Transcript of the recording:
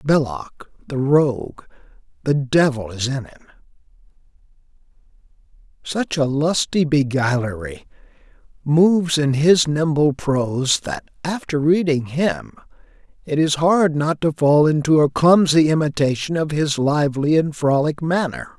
Belloc, the rogue, the devil is in him. Such a lusty beguilery moves in his nimble prose that, after reading him, it is hard not to fall into a clumsy imitation of his lively and frolic manner.